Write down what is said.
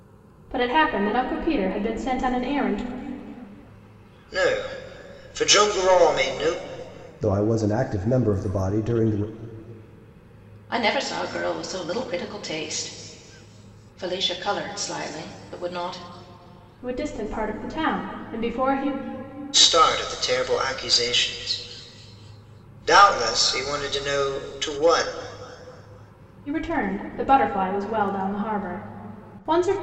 But it happened that Uncle Peter had been sent on an errand. No, for John Garral made no... Though I was an active member of the body during the... I never saw a girl with so little critical taste. Felicia colored slightly, but would not. To a distant part of the town, and before he... start of the terrible accusations. Doubtless he wanted to know to what. He returned. The Butterfly was well down the harbor. Once or